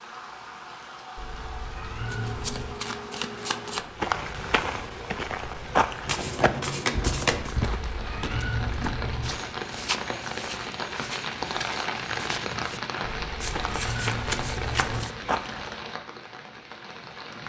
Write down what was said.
(no speech)